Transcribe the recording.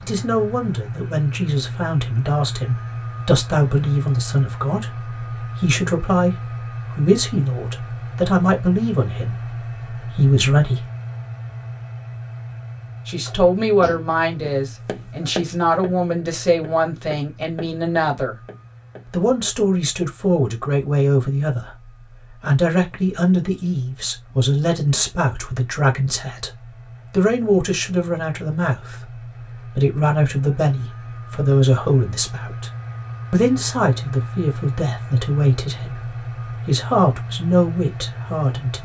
It is no wonder that when Jesus found him and asked him, "Dost thou believe on the Son of God?" he should reply, "Who is he, Lord, that I might believe on him?" He was ready. She's told me what her mind is, and she's not a woman to say one thing and mean another. The one story stood forward a great way over the other, and directly under the eaves was a leaden spout with a dragon's head. The rainwater should have run out of the mouth, but it ran out of the belly, for there was a hole in the spout. Within sight of the fearful death that awaited him, his heart was no whit hardened.